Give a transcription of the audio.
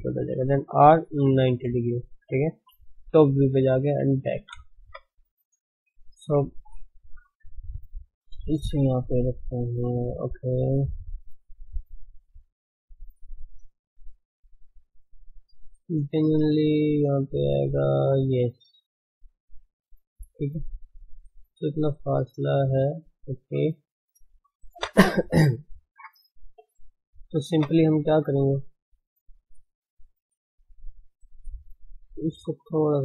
पता चलेगा। Then R 90 degree, ठीक है। टॉप व्यू पे जाके एंड बैक, सो इसे यहाँ पे रखते हैं। ओके, जेन्युइनली यहाँ पे आएगा यस, ठीक है। तो इतना फासला है, ओके। तो सिंपली हम क्या करेंगे, इसको थोड़ा